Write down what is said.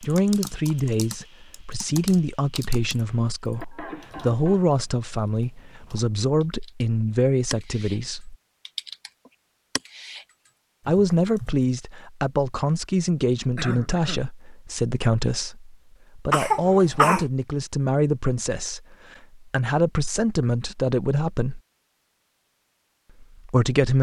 During the 3 days preceding the occupation of Moscow, the whole Rostov family was absorbed in various activities. "I was never pleased at Bolkonsky's engagement to Natasha," said the Countess, "but I always wanted Nicholas to marry the princess, and had a presentiment that it would happen. Or to get him